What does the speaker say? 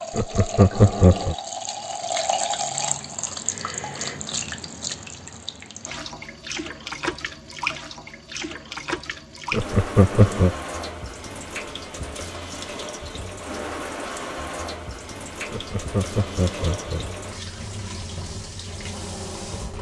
(no speech)